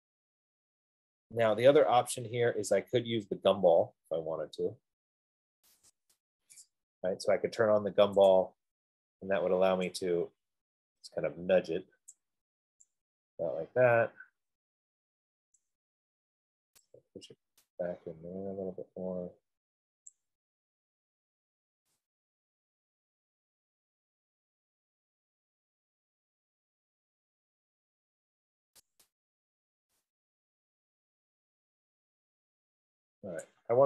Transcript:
Now, the other option here is I could use the gumball if I wanted to. Right, so I could turn on the gumball, and that would allow me to just kind of nudge it, about like that. Push it back in there a little bit more. All right,